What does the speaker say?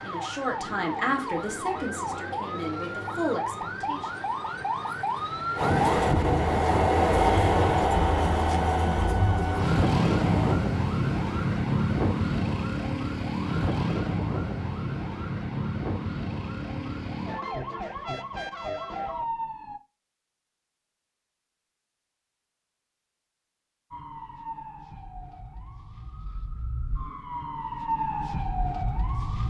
And a short time after, the second sister came in with the full expectation.